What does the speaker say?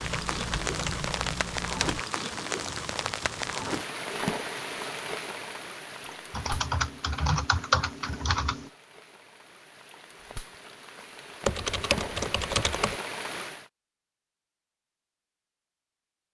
(no speech)